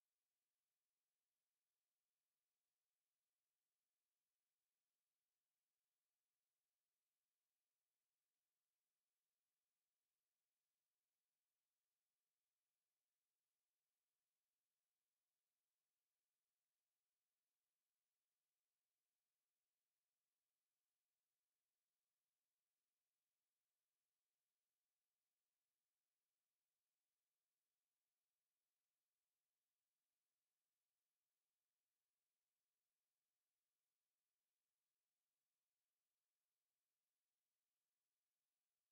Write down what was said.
(no speech)